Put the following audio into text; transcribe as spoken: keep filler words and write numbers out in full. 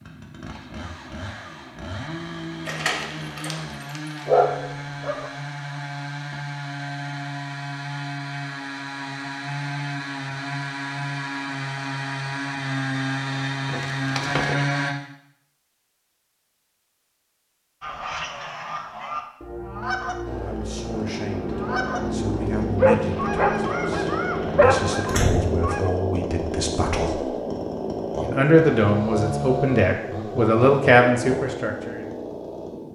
I'm so ashamed. So we have already between us. This is the cause wherefore we did this battle. And under the dome was its open deck with a little cabin superstructure.